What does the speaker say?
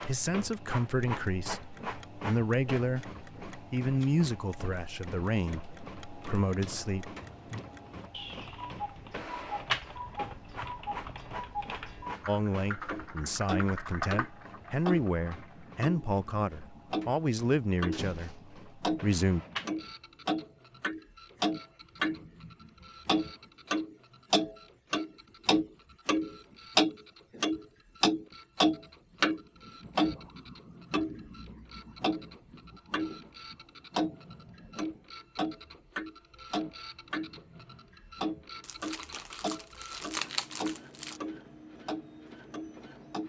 His sense of comfort increased, and the regular, even musical thresh of the rain promoted sleep. Long length and sighing with content, Henry Ware and Paul Cotter always lived near each other. Resumed.